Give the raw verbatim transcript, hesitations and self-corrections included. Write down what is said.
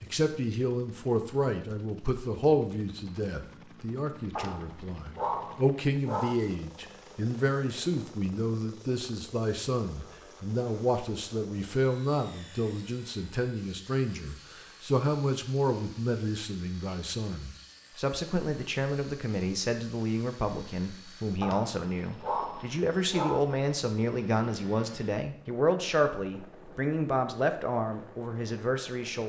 Except ye heal him forthright, I will put the whole of you to death. The Archiater replied, O King of the age, in very sooth we know that this is thy son, and thou wottest that we fail not with diligence in tending a stranger, so how much more with medicining thy son. Subsequently, the chairman of the committee said to the leading Republican, whom he also knew, Did you ever see the old man so nearly gone as he was today? He whirled sharply, bringing Bob's left arm over his adversary's shoulder.